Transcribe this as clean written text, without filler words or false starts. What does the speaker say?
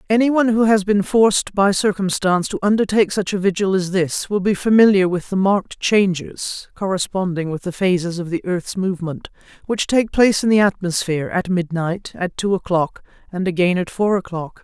Anyone who has been forced by circumstance to undertake such a vigil as this will be familiar with the marked changes corresponding with the phases of the Earth's movement, which take place in the atmosphere at midnight, at 2 o'clock, and again at 4 o'clock.